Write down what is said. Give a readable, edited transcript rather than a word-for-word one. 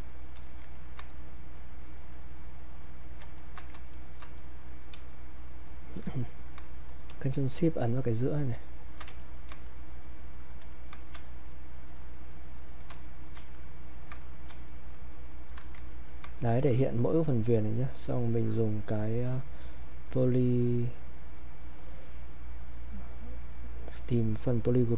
Ctrl Shift ấn vào cái giữa này. Đấy, để hiện mỗi phần viền này nhé. Xong mình dùng cái tìm phần polygon